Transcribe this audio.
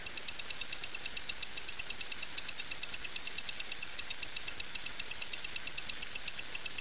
(no speech)